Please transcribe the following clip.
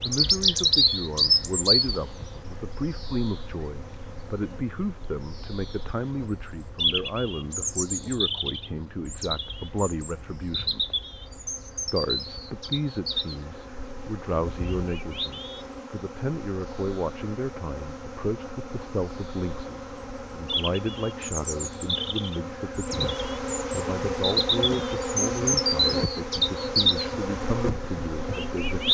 The miseries of the Hurons were lighted up with a brief gleam of joy, but it behooved them to make a timely retreat from their island before the Iroquois came to exact a bloody retribution. Guards, but these, it seems, were drowsy or negligent, for the Penn Iroquois, watching their time, approached with the stealth of lynxes, and glided like shadows into the midst of the camp, where by the dull glow of the smouldering fires they could distinguish the recumbent figures of their victims.